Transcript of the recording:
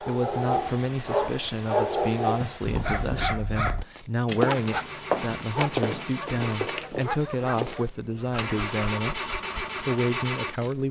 It was not from any suspicion of its being honestly in possession of him, now wearing it, that the hunter stooped down, and took it off with the design to examine it. For waging a cowardly